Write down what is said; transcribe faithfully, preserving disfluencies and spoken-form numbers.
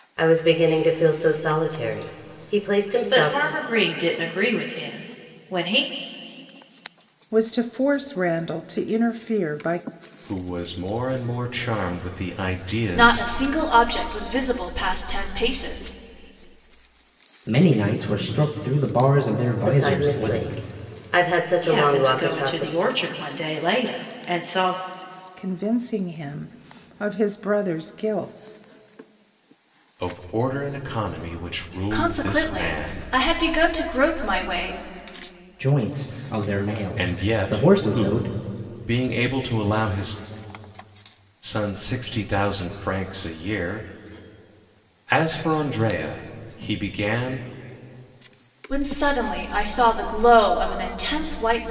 I was beginning to feel so solitary. He placed himself... But Farmer Green didn't agree with him. When he... was to force Randall to interfere by... who was more and more charmed with the ideas... Not a single object was visible past ten paces. Many knights were struck through the bars of their visors with it. I've had such a long walk across the... the orchard one day later, and saw... convincing him of his brother's guilt. Of order and economy which ruled Consequently, this man. I had begun to grope my way. Joints of their mail. And yet, the horse's load. Being able to allow his son sixty thousand francs a year. As for Andrea, he began... When suddenly I saw the glow of an intense white